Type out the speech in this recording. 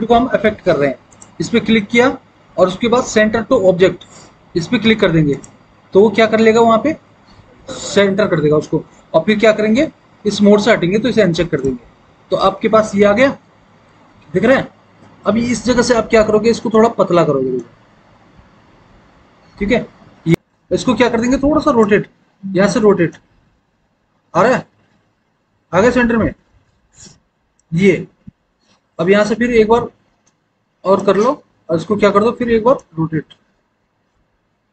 को हम इफेक्ट कर रहे हैं। इस पर क्लिक किया और उसके बाद सेंटर टू ऑब्जेक्ट इस पर क्लिक कर देंगे तो वो क्या कर लेगा, वहाँ पे सेंटर कर देगा उसको। और फिर क्या करेंगे, इस मोड से हटेंगे तो इसे अनचेक कर देंगे तो आपके पास ये आ गया, दिख रहे हैं। अभी इस जगह से आप क्या करोगे, इसको थोड़ा पतला करोगे, ठीक है। इसको क्या कर देंगे, थोड़ा सा रोटेट, यहाँ से रोटेट आ रहा है, आ गया सेंटर में ये। अब यहाँ से फिर एक बार और कर लो और इसको क्या कर दो, फिर एक बार रोटेट,